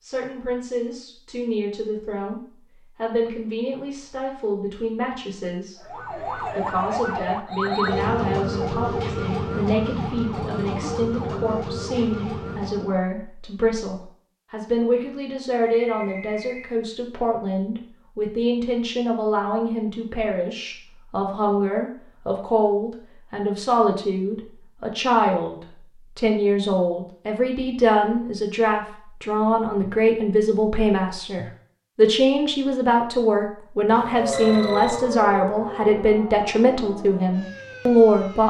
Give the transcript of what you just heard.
Certain princes, too near to the throne, have been conveniently stifled between mattresses, the cause of death being given out as autopsy. The naked feet of an extended corpse seem, as it were, to bristle. Has been wickedly deserted on the desert coast of Portland with the intention of allowing him to perish of hunger, of cold, and of solitude, a child, 10 years old. Every deed done is a draft drawn on the great invisible paymaster. The change he was about to work would not have seemed less desirable had it been detrimental to him. Lord